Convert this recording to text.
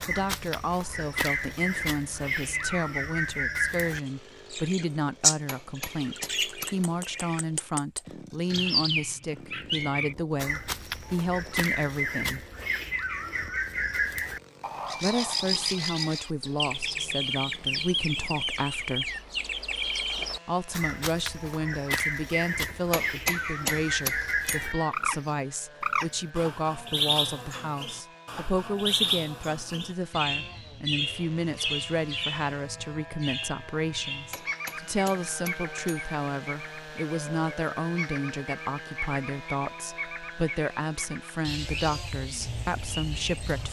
The doctor also felt the influence of his terrible winter excursion, but he did not utter a complaint. He marched on in front, leaning on his stick. He lighted the way. He helped in everything. "Let us first see how much we've lost," said the doctor. "We can talk after." Altamont rushed to the windows and began to fill up the deep embrasure with blocks of ice, which he broke off the walls of the house. The poker was again pressed into the fire, and in a few minutes was ready for Hatteras to recommence operations. To tell the simple truth, however, it was not their own danger that occupied their thoughts, but their absent friend, the doctor's. Perhaps some shipwrecked